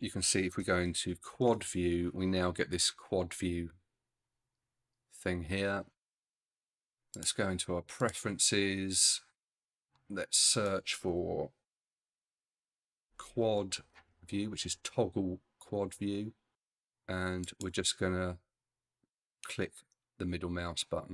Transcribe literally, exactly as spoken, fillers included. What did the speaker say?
you can see if we go into quad view, we now get this quad view thing here. Let's go into our preferences. Let's search for quad view, which is toggle quad view. And we're just going to click the middle mouse button.